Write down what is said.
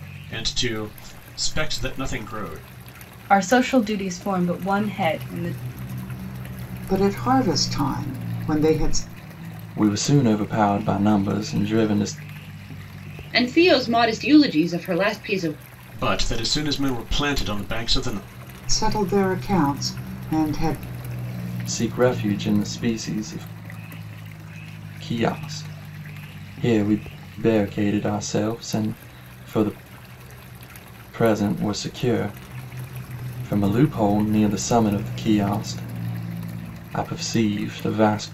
and to expect that nothing growed. Our social duties form but one head in the... But at harvest time, when they had... We were soon overpowered by numbers and driven to... And Theo's modest eulogies of her last piece of... But that as soon as men were planted on the banks of the... settled their accounts, and had... seek refuge in the species of... kiosk. Here we barricaded ourselves, and for the present were secure. From a loophole near the summit of the kiosk, I perceived a vast